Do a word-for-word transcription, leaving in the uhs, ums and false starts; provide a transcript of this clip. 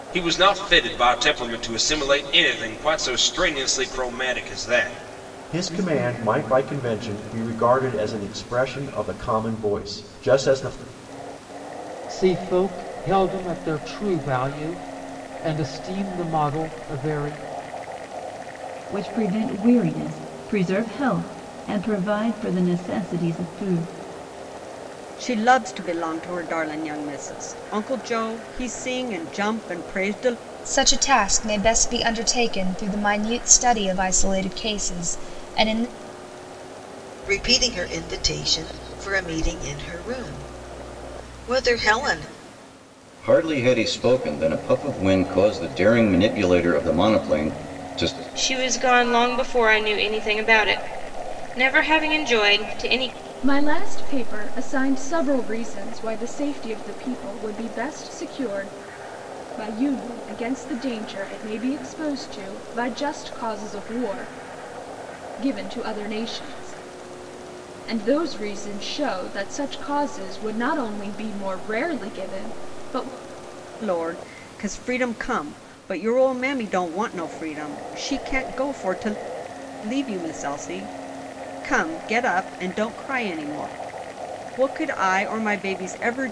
He was not fitted by temperament to assimilate anything quite so strenuously chromatic as that. His command might by convention be regarded as an expression of the common voice, just as the sea folk held them at their true value and esteemed the model a very which prevent weariness, preserve health, and provide for the necessities of food. She loves to belong to her darling young missus. Uncle Joe, he sing and jump and praise the... Such a task may best be undertaken through the minute study of isolated cases, and in... repeating her invitation for a meeting in her room. Whether Helen... Hardly had he spoken than a puff of wind caused the daring manipulator of the monoplane to... She was gone long before I knew anything about it, never having enjoyed to any... My last paper assigned several reasons why the safety of the people would be best secured by union against the danger it may be exposed to by just causes of war given to other nations. And those reasons show that such causes would not only be more rarely given, but... Lord, 'cause freedom come, but your old mammy don't want no freedom. She can't go for to leave you, Miss Elsie. Come, get up, and don't cry any more. What could I or my babies ever